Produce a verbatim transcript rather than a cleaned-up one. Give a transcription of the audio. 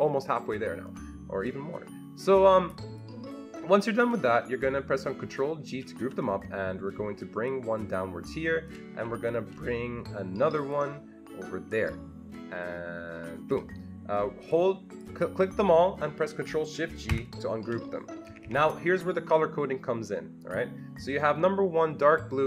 almost halfway there now, or even more. So um, once you're done with that, you're going to press on Control G to group them up, and we're going to bring one downwards here, and we're going to bring another one over there, and boom. Uh, hold, cl click them all, and press Control Shift G to ungroup them. Now here's where the color coding comes in, all right? So you have number one, dark blue,